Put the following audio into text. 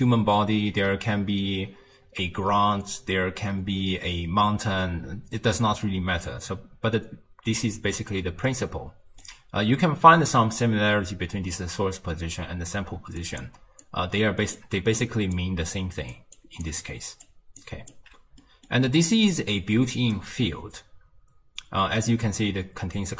human body, there can be a ground, there can be a mountain. It does not really matter. But this is basically the principle. You can find some similarity between this source position and the sample position. They basically mean the same thing in this case. Okay, and this is a built-in field. As you can see, it contains a